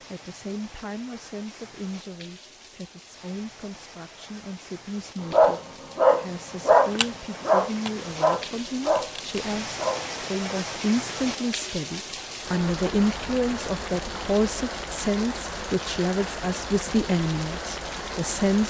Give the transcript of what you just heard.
At the same time, a sense of injury has its own construction and Sydney's motive. Has his cruelty driven you away from him? She asked. Spring was instantly steady, under the influence of that corrosive sense which levels us with the animals, the sense